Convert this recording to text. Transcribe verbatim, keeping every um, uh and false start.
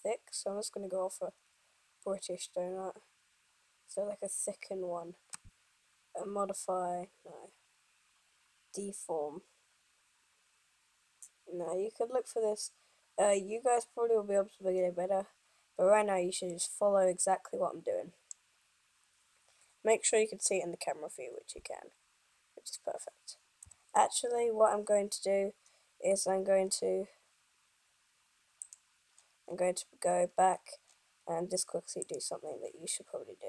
thick, so I'm just going to go for British donut. So like a thickened one. And modify, no. Deform. No, you could look for this. Uh, you guys probably will be able to figure it better. But right now you should just follow exactly what I'm doing. Make sure you can see it in the camera view, which you can. Which is perfect. Actually, what I'm going to do is I'm going to I'm going to go back and just quickly do something that you should probably do.